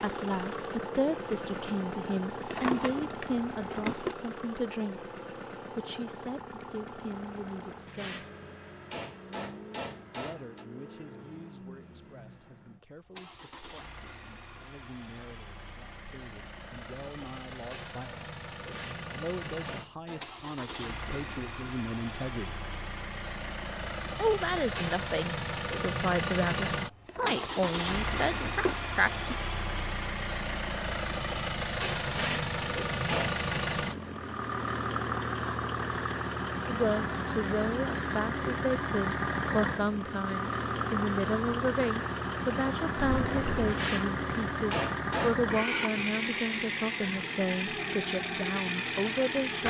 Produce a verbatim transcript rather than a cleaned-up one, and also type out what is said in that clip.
At last a third sister came to him and gave him a drop of something to drink, which she said would give him the needed strength. The letter in which his views were expressed has been carefully suppressed in thousand narratives about period and well-nigh lost sight, although it does the highest honor to his patriotism and integrity. "Oh, that is nothing," replied the rabbit. "I only said crack, crack." Were to row as fast as they could for some time. In the middle of the race, the badger found his boat going to pieces, for the water now began to soften the foam, to chip down over the